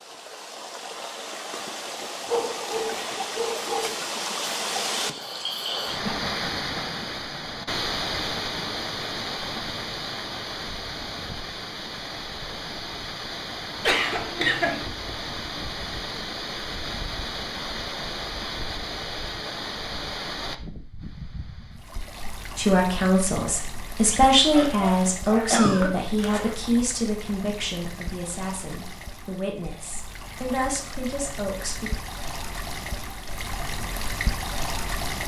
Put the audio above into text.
To our counsels, especially as Oakes knew that he had the keys to the conviction of the assassin, the witness, and thus Quintus Oakes